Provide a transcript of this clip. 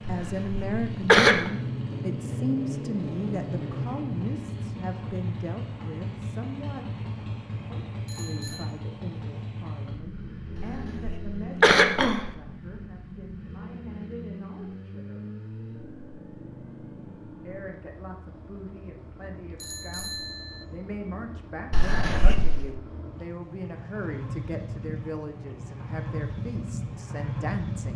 As an American woman, it seems to me that the colonists have been dealt with somewhat harshly by the English Parliament, and that the measures have been high-handed and arbitrary. Eric, get lots of booty and plenty of scouts. They may march back without touching you. They will be in a hurry to get to their villages and have their feasts and dancing.